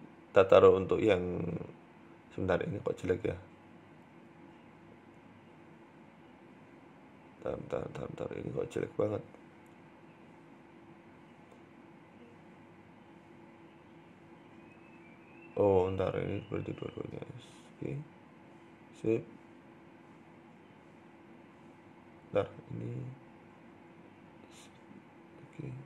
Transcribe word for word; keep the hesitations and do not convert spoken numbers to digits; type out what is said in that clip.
kita taruh untuk yang sebentar, ini kok jelek ya. Bentar, bentar, bentar, bentar. Ini kok jelek banget. Oh, ntar ini berarti dua-duanya. Oke, sip. Ntar ini. Oke.